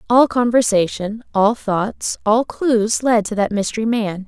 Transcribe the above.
All conversation, all thoughts, all clues led to that mystery man.